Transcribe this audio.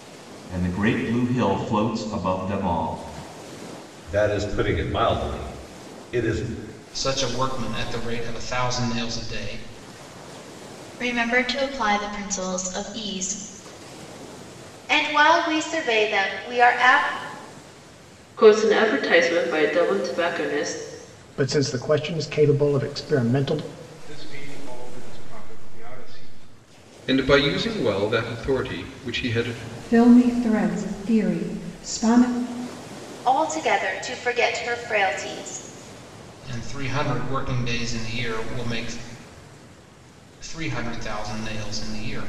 and the great blue hill floats above them all. That is putting it mildly. It is such a workman at the rate of 1,000 nails a day. Remember to apply the principles of ease. And while we survey them, we are apt... Quotes an advertisement by a Dublin tobacconist. But since the question is capable of experimental... And by using well that authority which he had... Filmy threads of theory, spun... altogether to forget her frailties. And 300 working days in the year will make 300,000 nails in the year.